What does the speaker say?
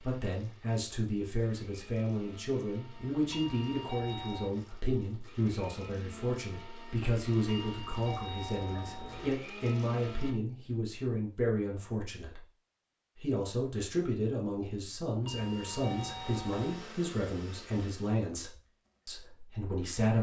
But then, as to the affairs of his family and children, in which indeed, according to his own opinion, he was also very fortunate, because he was able to conquer his enemies, yet, in my opinion, he was herein very unfortunate. He also distributed among his sons and their sons his money, his revenues, and his lands. And when he sat